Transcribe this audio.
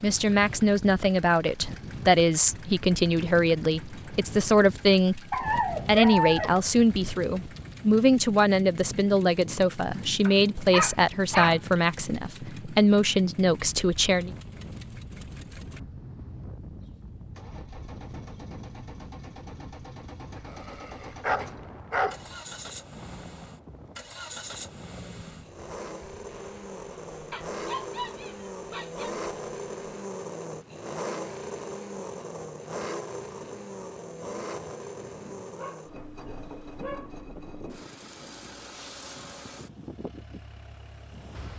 Mr. Max knows nothing about it. That is, he continued hurriedly, it's the sort of thing... At any rate, I'll soon be through. Moving to one end of the spindle-legged sofa, she made place at her side for Maxineff, and motioned Noakes to a chair.